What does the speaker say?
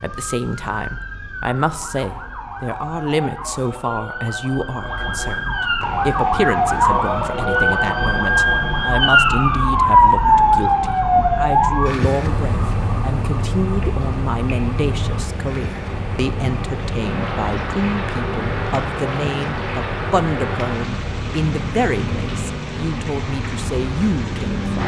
At the same time, I must say, there are limits so far as you are concerned. If appearances had gone for anything at that moment, I must indeed have looked guilty. I drew a long breath and continued on my mendacious career, be entertained by 2 people of the name of Thunderclone in the very place you told me to say you came from.